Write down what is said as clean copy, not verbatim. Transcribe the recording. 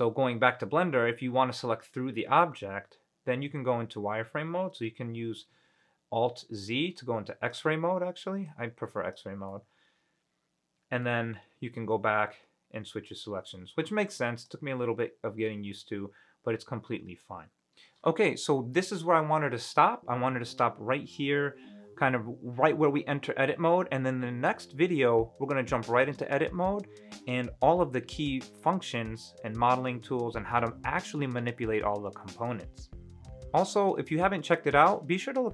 So going back to Blender, if you want to select through the object, then you can go into wireframe mode. So you can use Alt-Z to go into X-ray mode, actually. I prefer X-ray mode. And then you can go back and switch your selections, which makes sense. It took me a little bit of getting used to, but it's completely fine. Okay, so this is where I wanted to stop. I wanted to stop right here, kind of right where we enter edit mode, and then the next video we're going to jump right into edit mode and all of the key functions and modeling tools and how to actually manipulate all the components. Also, if you haven't checked it out, be sure to look